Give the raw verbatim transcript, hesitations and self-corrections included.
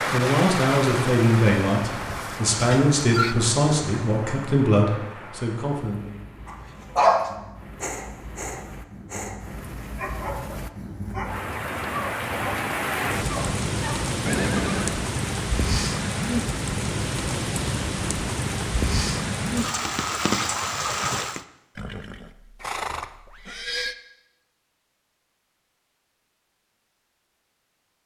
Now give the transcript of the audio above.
In the last hours of fading daylight, the Spaniards did precisely what Captain Blood so confidently.